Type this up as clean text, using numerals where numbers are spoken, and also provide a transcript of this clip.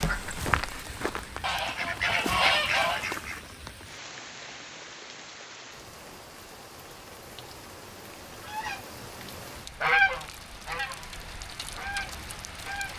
(no speech)